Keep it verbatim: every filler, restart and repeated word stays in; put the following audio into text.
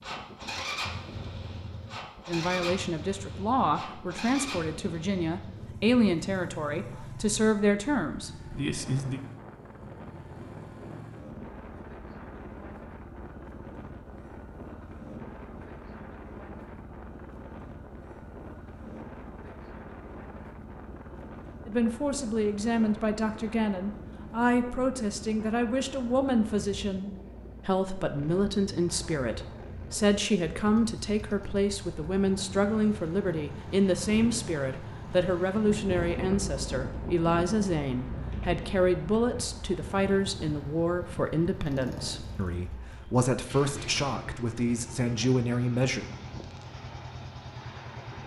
in violation of district law were transported to Virginia, alien territory, to serve their terms. This is the had been forcibly examined by Doctor Gannon, I protesting that I wished a woman physician. Health but militant in spirit, said she had come to take her place with the women struggling for liberty in the same spirit that her revolutionary ancestor, Eliza Zane, had carried bullets to the fighters in the war for independence. Was at first shocked with these sanguinary measures.